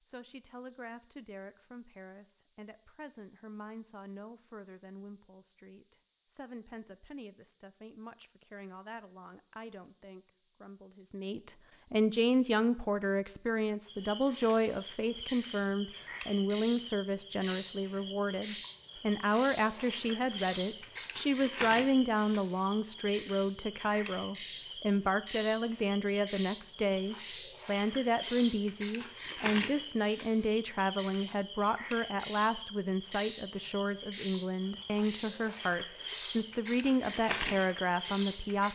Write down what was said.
So she telegraphed to Derek from Paris, and at present her mind saw no further than Wimpole Street. 7 pence a penny of this stuff ain't much for carrying all that along, I don't think, grumbled his mate, and Jane's young porter experienced the double joy of faith confirmed and willing service generously rewarded. An hour after she had read it, she was driving down the long straight road to Cairo, embarked at Alexandria the next day, landed at Brindisi, and this night and day traveling had brought her at last within sight of the shores of England, sang to her heart, since the reading of that paragraph on the Piazza